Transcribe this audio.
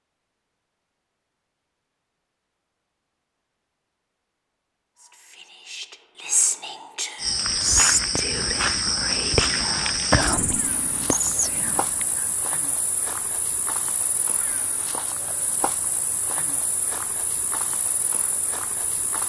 Finished listening to Stupid Radio. Coming soon.